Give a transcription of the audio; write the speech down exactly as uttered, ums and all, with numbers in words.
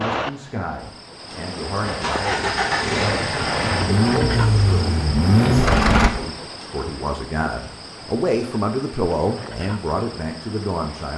western sky. And the hard for he was a god. Away from under the pillow and brought it back to the dawn child.